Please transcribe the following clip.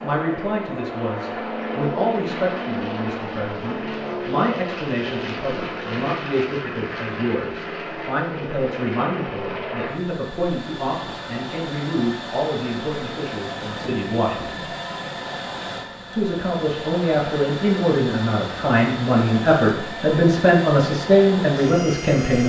My reply to this was, "With all respect for you, Mr. President, my explanation to the public will not be as difficult as yours. I am compelled to remind the public that you have appointed to office and can remove all of the important officials of the city of Washington." This was accomplished only after an inordinate amount of time, money, and effort had been spent on a sustained and relentless campaign